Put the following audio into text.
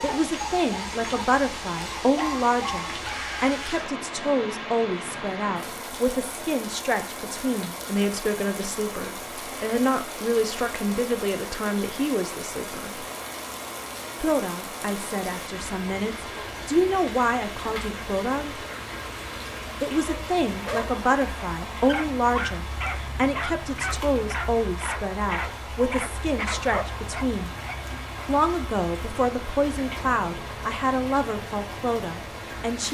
It was a thing like a butterfly, only larger, and it kept its toes always spread out, with a skin stretched between. And they had spoken of the sleeper. It had not really struck him vividly at the time that he was the sleeper. Flora, I said after some minutes, do you know why I called you Flora? It was a thing like a butterfly, only larger, and it kept its toes always spread out, with a skin stretched between. Long ago, before the poison cloud, I had a lover called Clodagh, and she